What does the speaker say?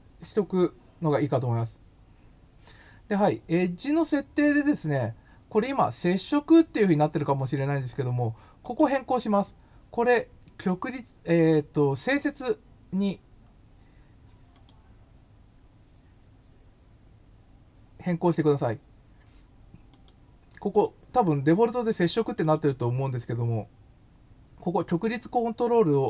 しておくのがいいかと思います。で、はい、エッジの設定でですね、これ今、接触っていう風になってるかもしれないんですけども、ここ変更します。これ、直立、正接に変更してください。ここ、多分デフォルトで接触ってなってると思うんですけども、ここ、直立コントロールを